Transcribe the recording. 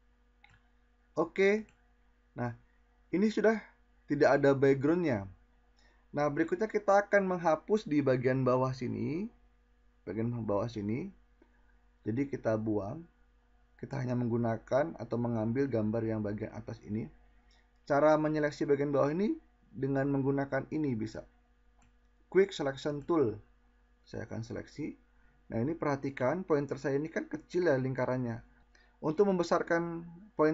Oke, nah ini sudah tidak ada backgroundnya. Nah berikutnya kita akan menghapus di bagian bawah sini. Jadi kita buang. Kita hanya menggunakan atau mengambil gambar yang bagian atas ini. Cara menyeleksi bagian bawah ini dengan menggunakan ini bisa. Quick Selection Tool. Saya akan seleksi. Nah ini perhatikan pointer saya ini kan kecil ya lingkarannya. Untuk membesarkan pointer